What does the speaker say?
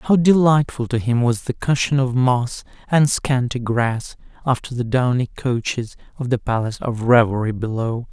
How delightful to him was the cushion of moss and scanty grass after the downy couches of the palace of revelry below,